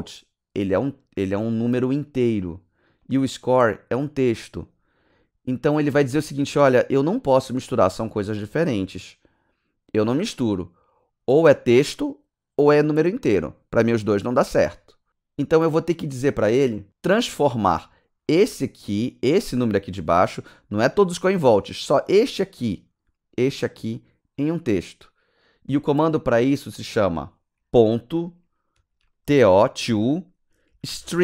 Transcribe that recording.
ele é um número inteiro e o score é um texto. Então ele vai dizer o seguinte, olha, eu não posso misturar, são coisas diferentes. Eu não misturo. Ou é texto ou é número inteiro. Para mim os dois não dá certo. Então eu vou ter que dizer para ele transformar esse número aqui de baixo, não é todos os coinvolts, só este aqui em um texto. E o comando para isso se chama .to string.